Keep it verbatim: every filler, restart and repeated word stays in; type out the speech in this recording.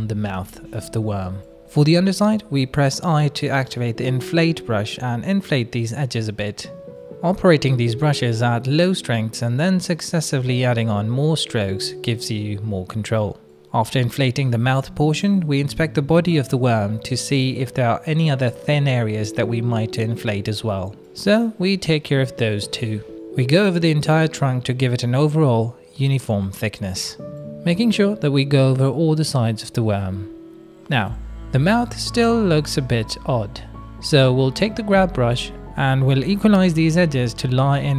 the mouth of the worm. For the underside, we press I to activate the inflate brush and inflate these edges a bit. Operating these brushes at low strengths and then successively adding on more strokes gives you more control. After inflating the mouth portion, we inspect the body of the worm to see if there are any other thin areas that we might inflate as well. So we take care of those too. We go over the entire trunk to give it an overall uniform thickness, making sure that we go over all the sides of the worm. Now, the mouth still looks a bit odd, so we'll take the grab brush and we'll equalize these edges to lie in